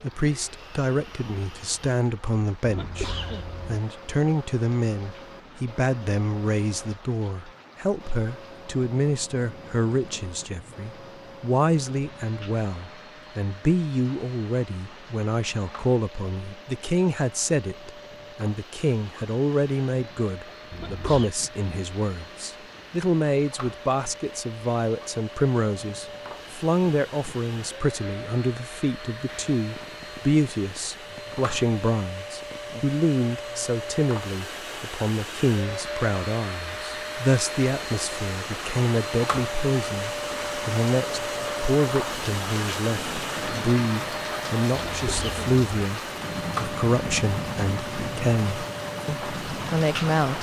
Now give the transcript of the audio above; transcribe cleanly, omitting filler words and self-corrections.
The priest directed me to stand upon the bench, and turning to the men, he bade them raise the door. Help her to administer her riches, Geoffrey, wisely and well, and be you all ready when I shall call upon you. The king had said it, and the king had already made good the promise in his words. Little maids with baskets of violets and primroses flung their offerings prettily under the feet of the two beauteous, blushing brides, who leaned so timidly upon the king's proud arms. Thus the atmosphere became a deadly poison, and the next poor victim who was left breathed the noxious effluvia of corruption and decay. Dan ik me uit.